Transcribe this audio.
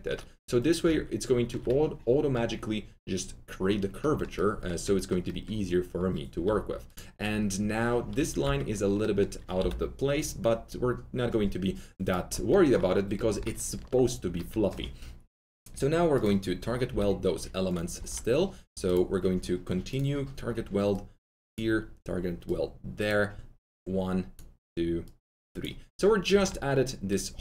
that. So this way it's going to automatically just create the curvature, so it's going to be easier for me to work with. And now this line is a little bit out of the place, but we're not going to be that worried about it because it's supposed to be fluffy. So now we're going to target weld those elements still. So we're going to continue target weld here, target weld there, 1, 2, 3. So we're just added this